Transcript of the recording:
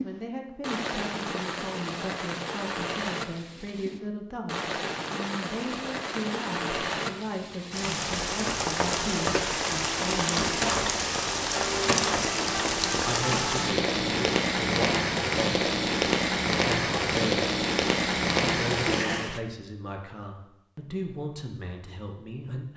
When they had finished talking on the phone and got their pipe in hand, their pretty little dogs, they were glad that life was not so dreadful as being places in my car. I do want a man to help me, and